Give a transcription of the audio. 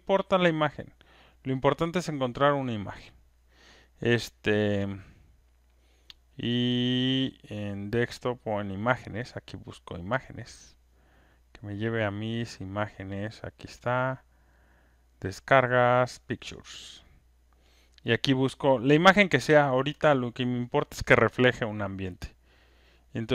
importa la imagen. Lo importante es encontrar una imagen. Y en desktop o en imágenes, aquí busco imágenes. Que me lleve a mis imágenes. Aquí está. Descargas, pictures. Y aquí busco la imagen que sea. Ahorita lo que me importa es que refleje un ambiente.